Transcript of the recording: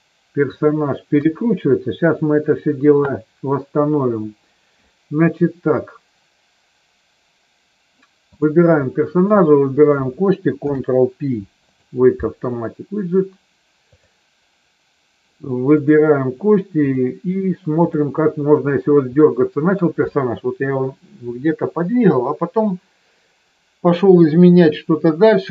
персонаж перекручивается. Сейчас мы это все дело восстановим. Значит так. Выбираем персонажа, выбираем кости, Ctrl-P, Wait Automatic Widget. Выбираем кости и смотрим, как можно, если вот дергаться начал персонаж. Вот я его где-то подвигал, а потом пошел изменять что-то дальше.